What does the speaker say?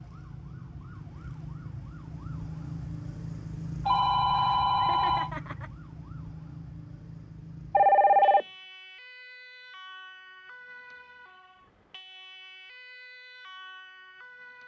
(no speech)